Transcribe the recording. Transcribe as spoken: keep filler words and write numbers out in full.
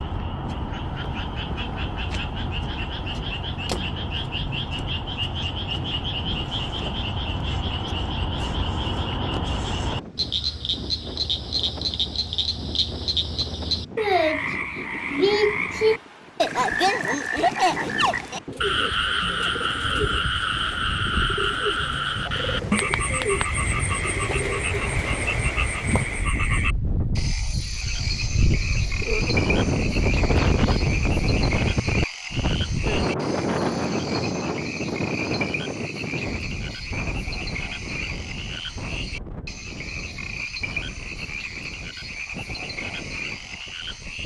(no speech)